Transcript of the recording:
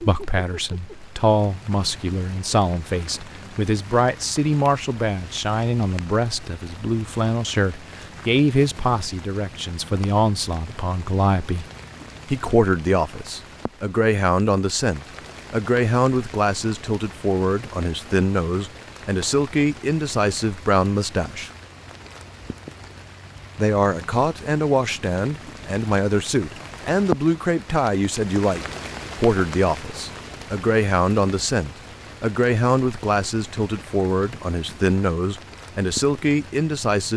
Buck Patterson, tall, muscular, and solemn-faced, with his bright city marshal badge shining on the breast of his blue flannel shirt, gave his posse directions for the onslaught upon Calliope. He quartered the office, a greyhound on the scent, a greyhound with glasses tilted forward on his thin nose and a silky, indecisive brown mustache. They are a cot and a washstand, and my other suit, and the blue crepe tie you said you liked. Quartered the office, a greyhound on the scent, a greyhound with glasses tilted forward on his thin nose and a silky, indecisive